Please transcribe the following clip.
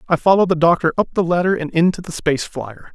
I followed the doctor up the ladder and into the space flyer.